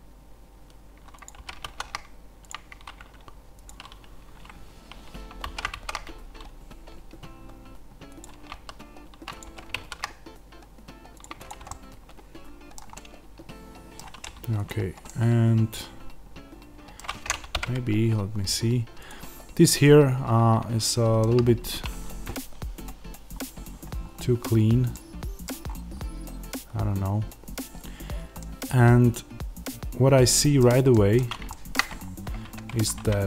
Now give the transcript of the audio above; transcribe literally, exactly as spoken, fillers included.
Okay, and maybe, let me see, this here uh, is a little bit too clean, I don't know. And what I see right away is that